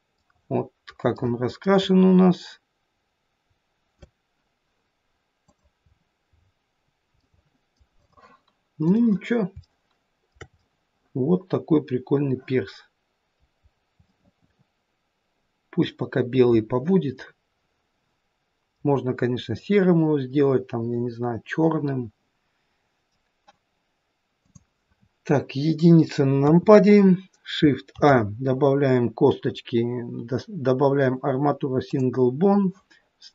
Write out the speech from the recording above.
Вот как он раскрашен у нас. Ну ничего. Вот такой прикольный перс. Пусть пока белый побудет. Можно, конечно, серым его сделать, там, я не знаю, черным. Так, единица на нампаде. Shift-A. Добавляем косточки. Добавляем арматура Single Bond.